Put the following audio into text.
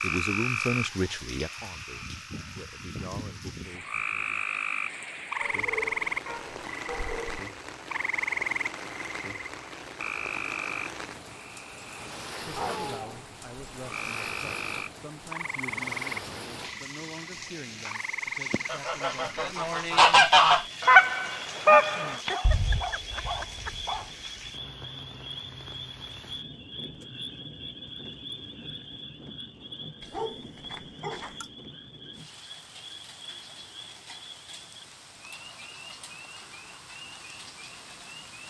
It was a room furnished richly at where every jar and bookcase I was left in the club, sometimes using my ears, but no longer hearing them because it's after good morning.